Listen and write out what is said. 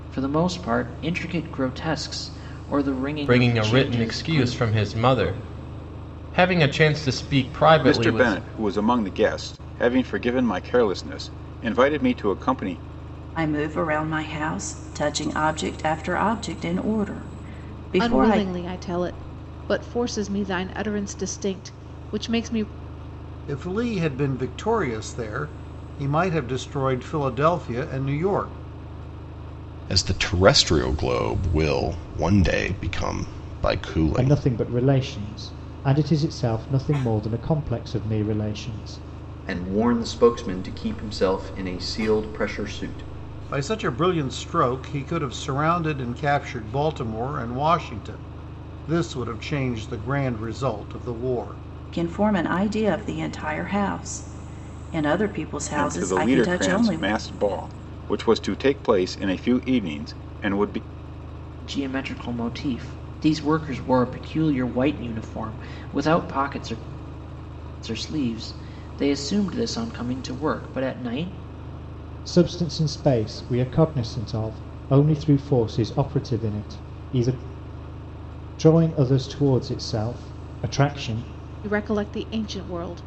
for the most part, intricate grotesques, or the bringing a written excuse from his mother. Having a chance to speak privately with Mr. Bennett, who was among the guests, having forgiven my carelessness, invited me to accompany. I move around my house, touching object after object in order. Unwillingly I tell it, but forces me thine utterance distinct, which makes me... If Lee had been victorious there, he might have destroyed Philadelphia and New York. As the terrestrial globe will, one day, become by cooling. And nothing but relations, and it is itself nothing more than a complex of mere relations. And warn the spokesman to keep himself in a sealed pressure suit. By such a brilliant stroke, he could have surrounded and captured Baltimore and Washington. This would have changed the grand result of the war. Can form an idea of the entire house. In other people's houses, I can touch only masked ball, which was to take place in a few evenings and would be geometrical motif. These workers wore a peculiar white uniform, without pockets or sleeves. They assumed this on coming to work, but at night... Substance in space we are cognizant of only through forces operative in it, either drawing others towards itself, attraction. We recollect the ancient world,